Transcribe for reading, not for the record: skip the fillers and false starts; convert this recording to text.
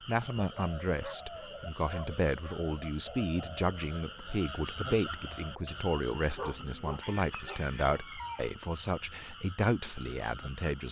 Latimer undressed and got into bed with all due speed, judging that the pig would abate its inquisitorial restlessness once the light was turned out, for such a doubtfully advantageous